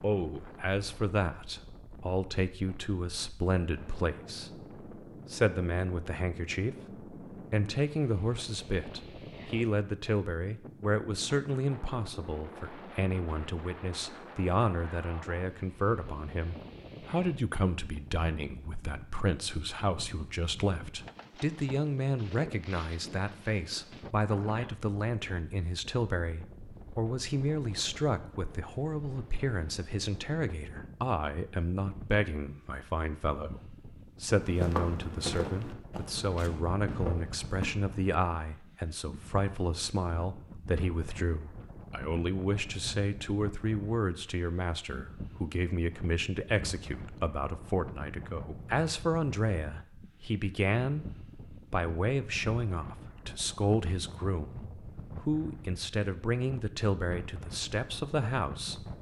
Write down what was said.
"Oh, as for that, I'll take you to a splendid place," said the man with the handkerchief, and taking the horse's bit, he led the tilbury where it was certainly impossible for anyone to witness the honor that Andrea conferred upon him. "How did you come to be dining with that prince whose house you have just left?" Did the young man recognize that face by the light of the lantern in his tilbury, or was he merely struck with the horrible appearance of his interrogator? "I am not begging, my fine fellow," said the unknown to the servant, with so ironical an expression of the eye and so frightful a smile that he withdrew. "I only wish to say 2 or 3 words to your master, who gave me a commission to execute about a fortnight ago." As for Andrea, he began, by way of showing off, to scold his groom, who, instead of bringing the tilbury to the steps of the house,